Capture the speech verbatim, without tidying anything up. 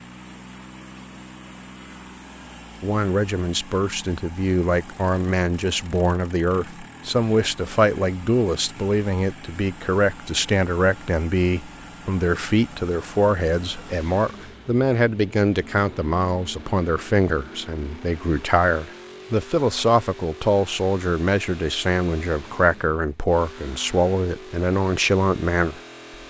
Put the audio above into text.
Flying regiments burst into view like armed men just born of the earth. Some wished to fight like duelists, believing it to be correct to stand erect and be, from their feet to their foreheads, a mark. The men had begun to count the miles upon their fingers, and they grew tired. The philosophical tall soldier measured a sandwich of cracker and pork and swallowed it in a nonchalant manner.